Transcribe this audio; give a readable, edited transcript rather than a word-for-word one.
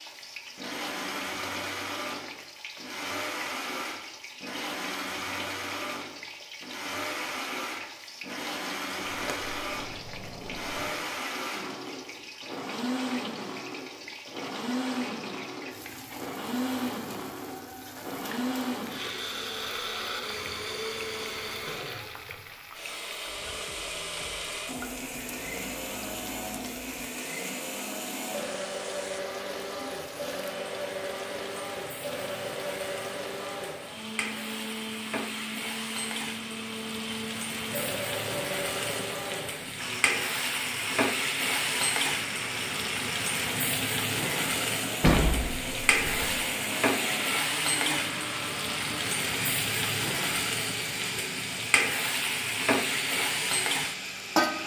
(no speech)